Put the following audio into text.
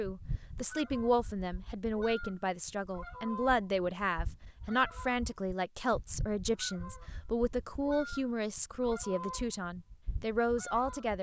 The sleeping wolf in them had been awakened by the struggle, and blood they would have, and not frantically like Celts or Egyptians, but with the cool, humorous cruelty of the Teuton. They rose all together.